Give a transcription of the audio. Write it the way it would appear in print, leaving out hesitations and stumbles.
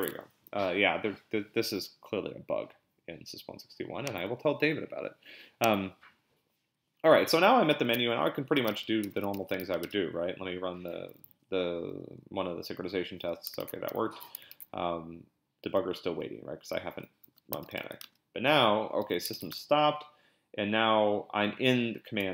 we go. Yeah, this is clearly a bug in Sys161, and I will tell David about it. All right, so now I'm at the menu, and I can pretty much do the normal things I would do, right? Let me run one of the synchronization tests. Okay, that worked. Debugger's still waiting, right? Because I haven't run panic. But now, okay, system stopped, and now I'm in the command